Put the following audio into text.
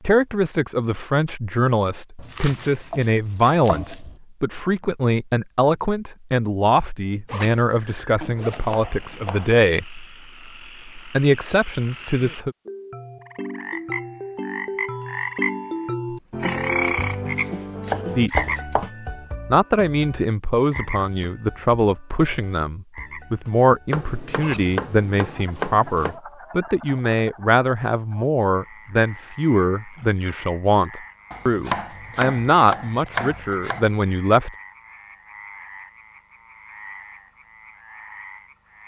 Characteristics of the French journalist consist in a violent, but frequently an eloquent and lofty manner of discussing the politics of the day. And the exceptions to this seats. Not that I mean to impose upon you the trouble of pushing them with more importunity than may seem proper, but that you may rather have more than fewer than you shall want. True, I am not much richer than when you left